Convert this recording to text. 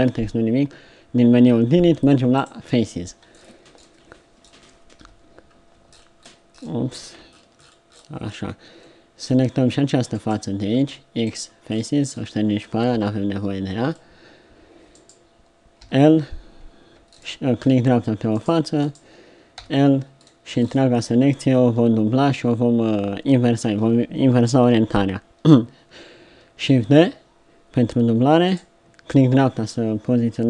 text nu nimic. Din meniul Delete mergem la Faces. Ups. Așa. Selectăm și această față de aici, X Faces, o ștergem și pe aia, nu avem nevoie de ea. L, click dreapta pe o față, L și întreaga selecție o vom dubla și o vom inversa orientarea. Shift D, pentru dublare, click dreapta să poziționăm